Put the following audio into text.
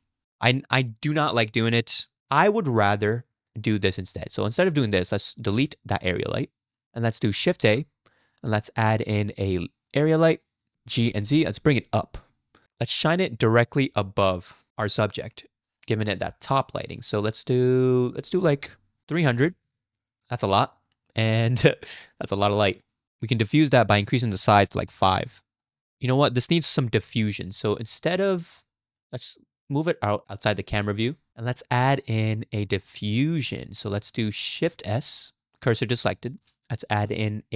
I do not like doing it. I would rather do this instead. So instead of doing this, let's delete that area light and let's do Shift A and let's add in a area light, G and Z. Let's bring it up. Let's shine it directly above our subject, giving it that top lighting. So let's do like 300. That's a lot. And that's a lot of light. We can diffuse that by increasing the size to like 5. You know what? This needs some diffusion. So instead of, let's move it outside the camera view and let's add in a diffusion. So let's do Shift S, cursor to selected. Let's add in